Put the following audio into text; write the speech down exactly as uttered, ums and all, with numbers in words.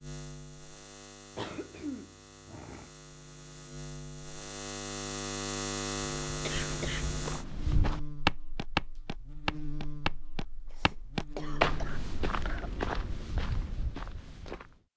(no speech)